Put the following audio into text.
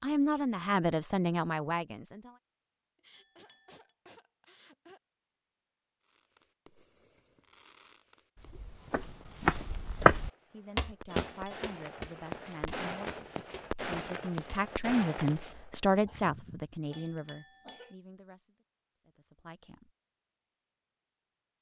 I am not in the habit of sending out my wagons until He then picked out 500 of the best men and horses, and taking his pack train with him, started south of the Canadian River, leaving the rest of the troops at the supply camp.